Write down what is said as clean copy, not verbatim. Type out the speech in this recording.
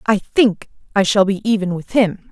I think I shall be even with him.